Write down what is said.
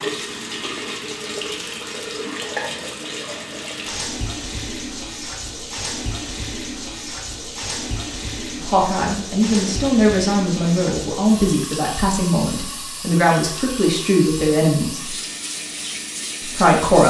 Hawkeye, and even the still nervous arm of Monroe were all busy for that passing moment, and the ground was quickly strewed with their enemies. Cried Cora,